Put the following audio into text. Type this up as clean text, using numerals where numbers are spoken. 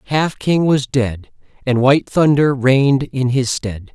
Half King was dead, and White Thunder reigned in his stead.